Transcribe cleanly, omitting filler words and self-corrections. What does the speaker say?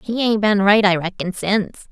He ain't been right, I reckon, since.